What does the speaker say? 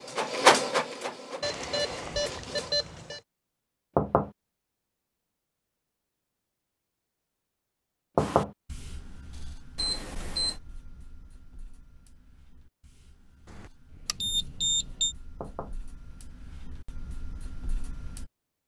(no speech)